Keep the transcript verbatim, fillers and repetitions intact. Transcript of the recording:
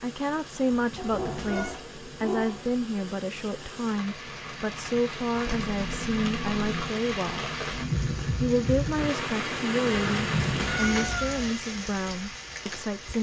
I cannot say much about the place, as I have been here but a short time, but so far as I have seen I like very well. You will give my respects to your lady, and Mister and Missus Brown," etc.